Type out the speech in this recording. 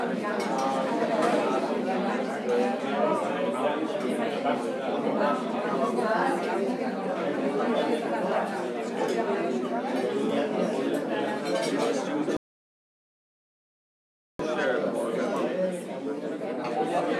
(no speech)